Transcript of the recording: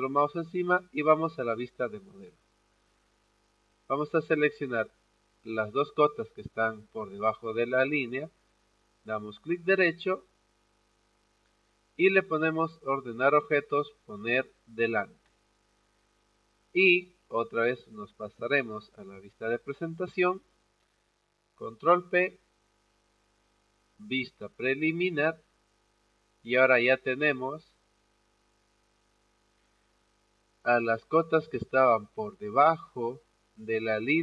mouse encima y vamos a la vista de modelo. Vamos a seleccionar las dos cotas que están por debajo de la línea, damos clic derecho y le ponemos ordenar objetos, poner delante. Y otra vez nos pasaremos a la vista de presentación, control P, vista preliminar, y ahora ya tenemos a las cotas que estaban por debajo de la línea